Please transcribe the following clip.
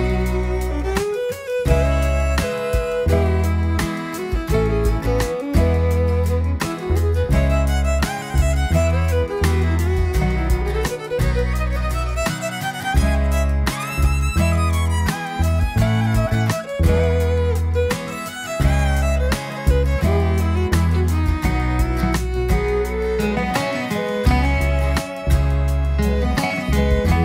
(no speech)